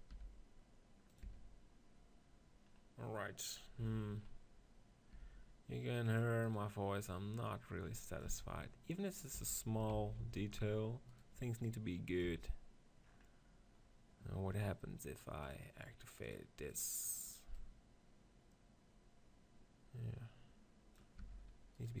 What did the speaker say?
Alright. You can hear my voice. I'm not really satisfied. Even if it's a small detail, things need to be good. Now what happens if I activate this? Yeah. Need to be